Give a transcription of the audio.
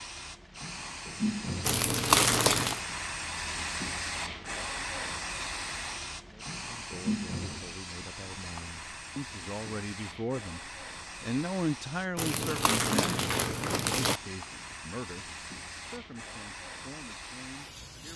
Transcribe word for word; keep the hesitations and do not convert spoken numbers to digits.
Is already before them, and no entirely circumstantial, in this case, murder, circumstances form a claim.